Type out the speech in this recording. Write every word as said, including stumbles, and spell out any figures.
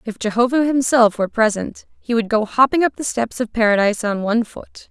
If Jehovah himself were present, he would go hopping up the steps of paradise on one foot.